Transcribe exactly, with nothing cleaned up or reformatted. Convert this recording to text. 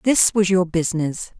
This was your business.